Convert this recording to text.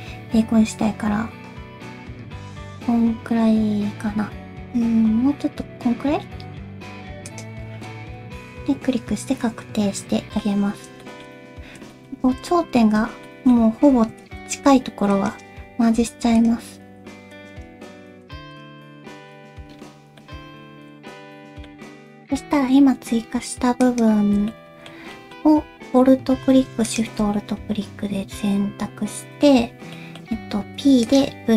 結婚したいから、こんくらいかな。もうちょっとこんくらいでクリックして確定してあげます。頂点がもうほぼ近いところはマージしちゃいます。そしたら今追加した部分をオルトクリック、シフトオルトクリックで選択して、P で